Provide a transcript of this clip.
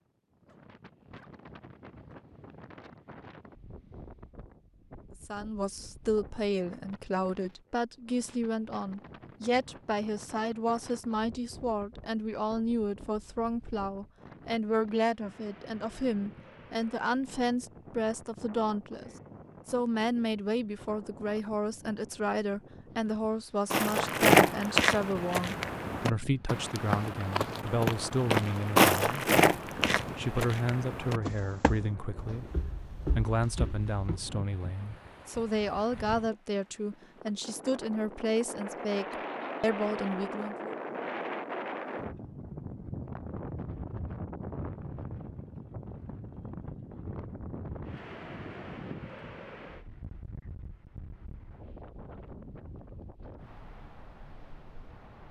The sun was still pale and clouded, but Gisli went on. Yet by his side was his mighty sword, and we all knew it for Throngplow, and were glad of it and of him, and the unfenced breast of the Dauntless. So men made way before the grey horse and its rider, and the horse was much fed and travel-worn. When her feet touched the ground again, the bell was still ringing in her ears. She put her hands up to her hair, breathing quickly, and glanced up and down the stony lane. So they all gathered thereto, and she stood in her place and spake, Herebold and Wiglund.